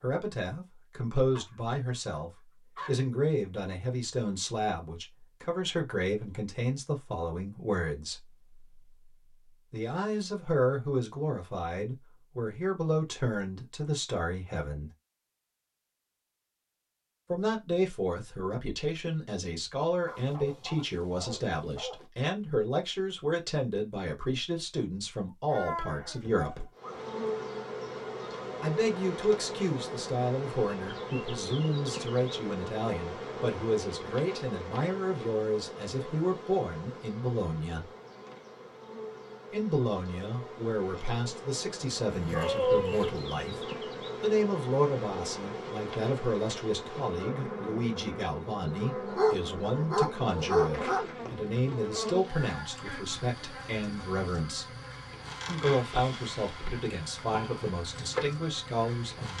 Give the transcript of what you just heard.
Her epitaph, composed by herself, is engraved on a heavy stone slab which covers her grave and contains the following words: "The eyes of her who is glorified were here below turned to the starry heaven." From that day forth, her reputation as a scholar and a teacher was established, and her lectures were attended by appreciative students from all parts of Europe. I beg you to excuse the style of a foreigner who presumes to write you in Italian, but who is as great an admirer of yours as if he were born in Bologna. In Bologna, where were passed the 67 years of her mortal life, the name of Laura Bassi, like that of her illustrious colleague, Luigi Galvani, is one to conjure with, and a name that is still pronounced with respect and reverence. The girl found herself pitted against 5 of the most distinguished scholars of